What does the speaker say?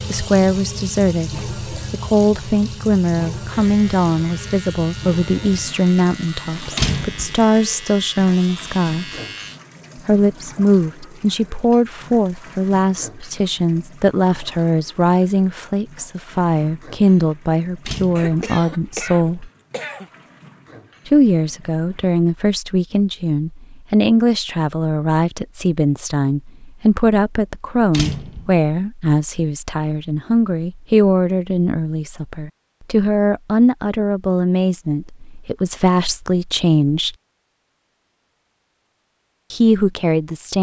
The square was deserted. The cold, faint glimmer of coming dawn was visible over the eastern mountain tops, but stars still shone in the sky. Her lips moved, and she poured forth her last petitions that left her as rising flakes of fire kindled by her pure and ardent soul. 2 years ago, during the first week in June, an English traveller arrived at Siebenstein and put up at the Krone, where, as he was tired and hungry, he ordered an early supper. To her unutterable amazement, it was vastly changed. He who carried the